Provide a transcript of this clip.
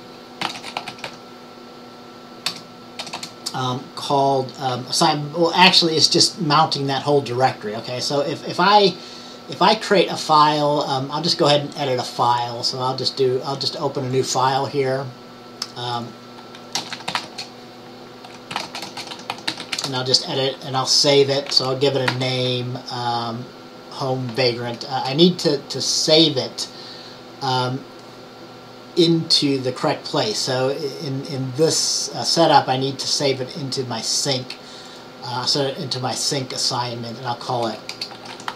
called assign. Well, actually, it's just mounting that whole directory. Okay, so if I create a file, I'll just go ahead and edit a file. So I'll just open a new file here, and I'll just edit and I'll save it. So I'll give it a name, Home Vagrant. I need to save it into the correct place. So in this setup, I need to save it into my sync, into my sync assignment, and I'll call it